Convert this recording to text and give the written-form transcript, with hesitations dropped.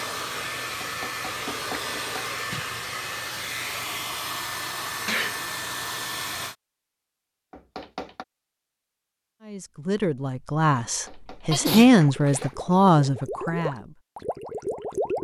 His eyes glittered like glass. His hands were as the claws of a crab.